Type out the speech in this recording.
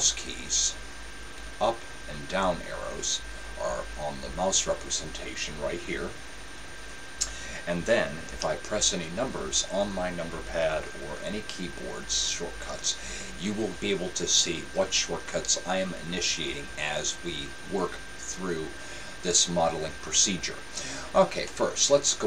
keys, up and down arrows, are on the mouse representation right here. And then, if I press any numbers on my number pad or any keyboard shortcuts, you will be able to see what shortcuts I am initiating as we work through this modeling procedure. Okay, first, let's go